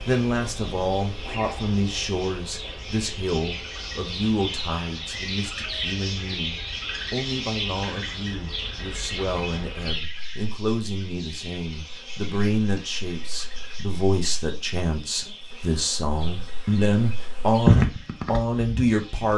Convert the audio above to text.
Then last of all, hot from these shores, this hill of Yule tides, the mystic human moon, only by law of you, with swell and ebb, enclosing me the same, the brain that shapes, the voice that chants this song. And then on and do your part.